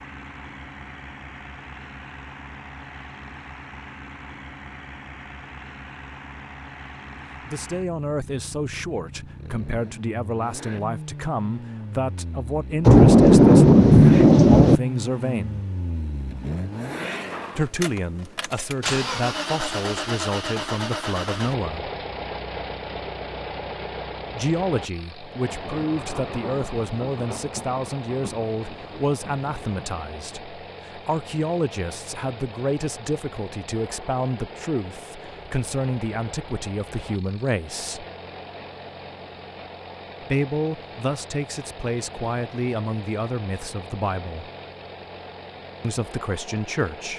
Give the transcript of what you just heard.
The stay on earth is so short compared to the everlasting life to come that of what interest is this life? All things are vain. Tertullian asserted that fossils resulted from the flood of Noah. Geology, which proved that the earth was more than 6,000 years old, was anathematized. Archaeologists had the greatest difficulty to expound the truth concerning the antiquity of the human race. Babel thus takes its place quietly among the other myths of the Bible, of the Christian Church.